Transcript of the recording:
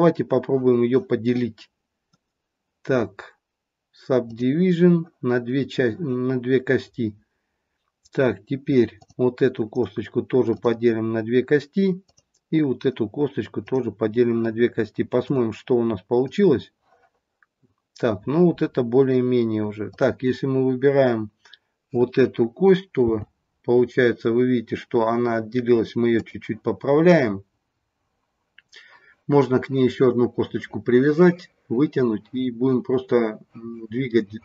Давайте попробуем ее поделить. Так, subdivision на две кости. Так, теперь вот эту косточку тоже поделим на 2 кости. И вот эту косточку тоже поделим на 2 кости. Посмотрим, что у нас получилось. Так, ну вот это более-менее уже. Так, если мы выбираем вот эту кость, то получается, вы видите, что она отделилась. Мы ее чуть-чуть поправляем. Можно к ней еще одну косточку привязать, вытянуть. И будем просто двигать